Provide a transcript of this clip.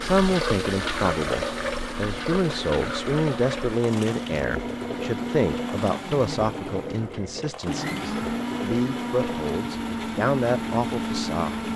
Some will think it improbable that a human soul swinging desperately in mid-air should think about philosophical inconsistencies, leave footholds down that awful facade.